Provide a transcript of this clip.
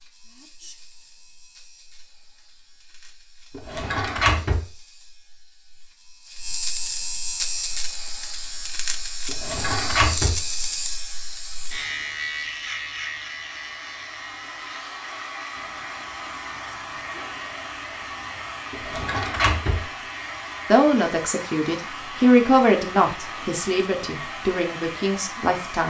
Ouch. Though not executed, he recovered not his liberty during the king's lifetime.